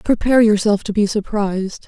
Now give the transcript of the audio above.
Prepare yourself to be surprised.